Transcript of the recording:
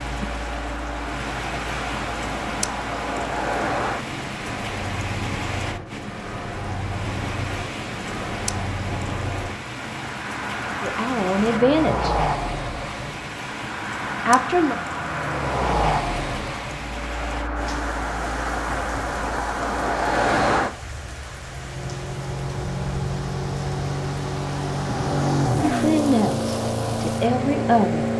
Our own advantage. Send notes to every other